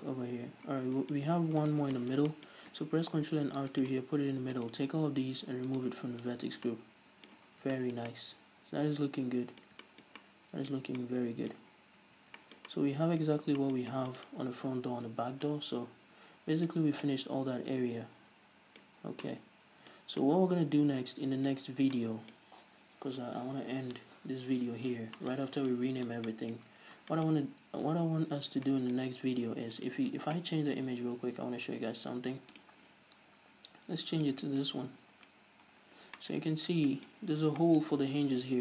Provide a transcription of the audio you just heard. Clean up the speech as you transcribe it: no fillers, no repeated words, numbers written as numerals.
over here. Alright, we have one more in the middle. So press Ctrl and R2 here, put it in the middle. Take all of these and remove it from the vertex group. Very nice. So that is looking good. That is looking very good. So we have exactly what we have on the front door and the back door. So basically we finished all that area. Okay. So what we're going to do next in the next video, because I want to end this video here right after we rename everything. What I want us to do in the next video is, if I change the image real quick, I want to show you guys something. Let's change it to this one. So you can see there's a hole for the hinges here.